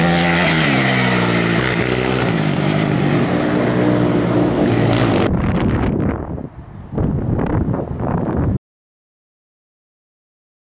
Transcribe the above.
(no speech)